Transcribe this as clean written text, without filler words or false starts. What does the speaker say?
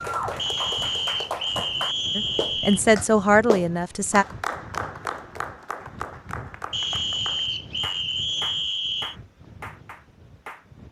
and said so heartily enough to